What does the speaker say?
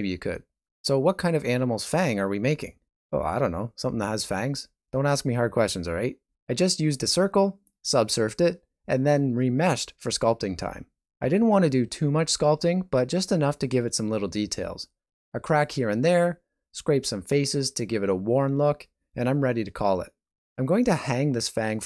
Maybe you could. So what kind of animal's fang are we making? Oh, I don't know. Something that has fangs? Don't ask me hard questions, alright? I just used a circle, subsurfed it, and then remeshed for sculpting time. I didn't want to do too much sculpting, but just enough to give it some little details. A crack here and there, scrape some faces to give it a worn look, and I'm ready to call it. I'm going to hang this fang